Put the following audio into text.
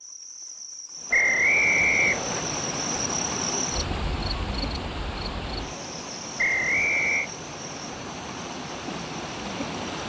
(no speech)